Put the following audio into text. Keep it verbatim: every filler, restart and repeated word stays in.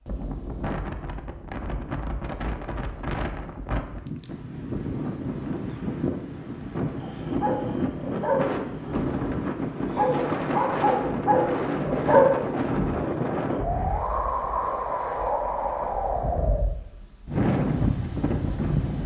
(no speech)